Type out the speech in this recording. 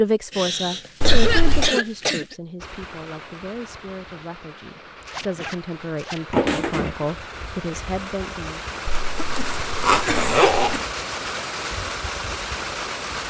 Vix-Forza, include before his troops and his people like the very spirit of lethargy, says a contemporary unpublished chronicle, with his head bent down.